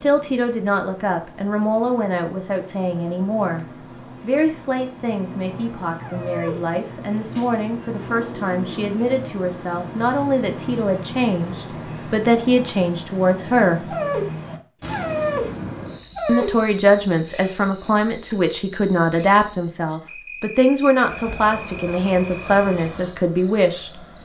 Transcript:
Still Tito did not look up, and Romola went out without saying any more. Very slight things make epochs in married life, and this morning, for the first time, she admitted to herself not only that Tito had changed, but that he had changed towards her. Discriminatory judgments as from a climate to which he could not adapt himself. But things were not so plastic in the hands of cleverness as could be wished.